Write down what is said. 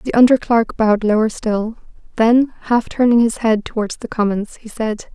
The underclerk bowed lower still. Then, half turning his head towards the Commons, he said,